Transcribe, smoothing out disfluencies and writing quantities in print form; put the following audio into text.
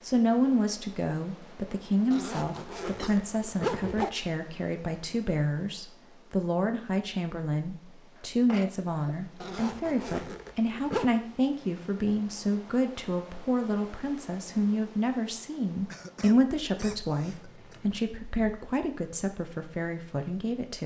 So no one was to go but the king himself, the princess in a covered chair carried by 2 bearers, the Lord High Chamberlain, 2 maids of honor, and Fairyfoot. "And how can I thank you for being so good to a poor little princess whom you have never seen?" In went the shepherd's wife, and she prepared quite a good supper for Fairyfoot and gave it to